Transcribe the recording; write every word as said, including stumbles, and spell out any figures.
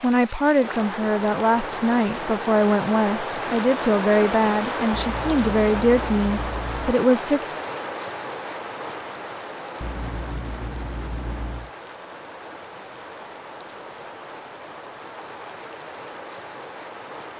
When I parted from her that last night before I went west, I did feel very bad, and she seemed very dear to me, but it was six